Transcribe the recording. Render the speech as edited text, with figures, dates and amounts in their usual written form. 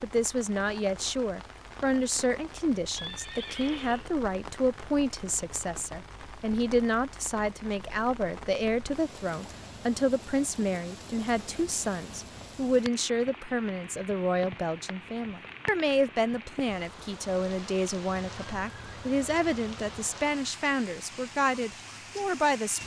But this was not yet sure, for under certain conditions the king had the right to appoint his successor, and he did not decide to make Albert the heir to the throne until the prince married and had 2 sons who would ensure the permanence of the royal Belgian family. Whatever may have been the plan of Quito in the days of Huayna Capac, it is evident that the Spanish founders were guided more by the